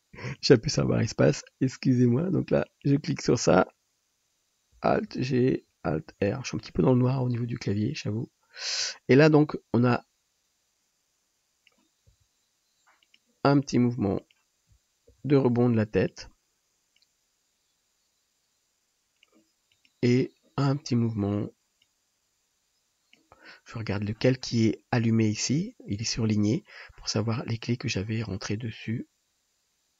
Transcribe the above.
J'appuie sur la barre espace, excusez-moi. Donc là, je clique sur ça. Alt G, Alt R. Je suis un petit peu dans le noir au niveau du clavier, j'avoue. Et là, donc, on a un petit mouvement de rebond de la tête. Et un petit mouvement. Je regarde lequel qui est allumé ici. Il est surligné pour savoir les clés que j'avais rentrées dessus.